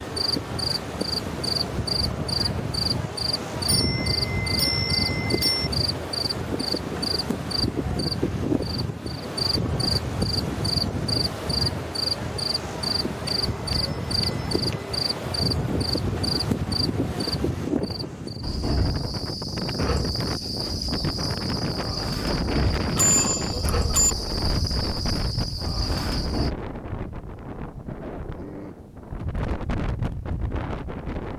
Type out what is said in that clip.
(no speech)